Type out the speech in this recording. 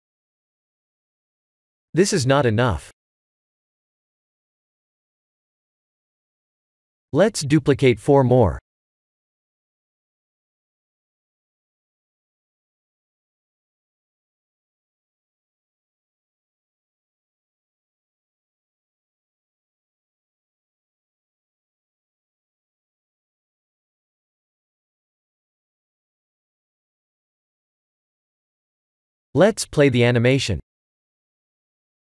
This is not enough. Let's duplicate 4 more. Let's play the animation.